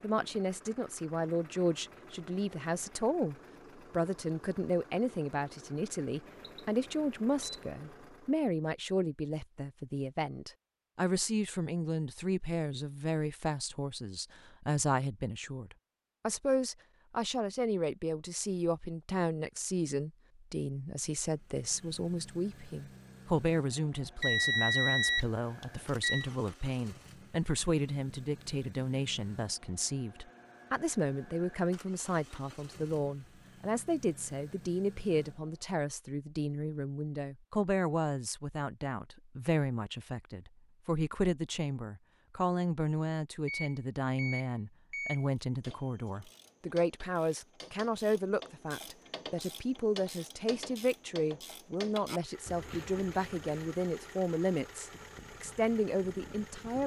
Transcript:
The Marchioness did not see why Lord George should leave the house at all. Brotherton couldn't know anything about it in Italy, and if George must go, Mary might surely be left there for the event. I received from England 3 pairs of very fast horses, as I had been assured. I suppose I shall at any rate be able to see you up in town next season. Dean, as he said this, was almost weeping. Colbert resumed his place at Mazarin's pillow at the first interval of pain, and persuaded him to dictate a donation thus conceived. At this moment they were coming from a side path onto the lawn, and as they did so, the Dean appeared upon the terrace through the deanery room window. Colbert was, without doubt, very much affected, for he quitted the chamber, calling Bernouin to attend to the dying man, and went into the corridor. The great powers cannot overlook the fact that a people that has tasted victory will not let itself be driven back again within its former limits, extending over the entire